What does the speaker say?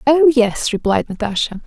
"Oh yes," replied Natasha.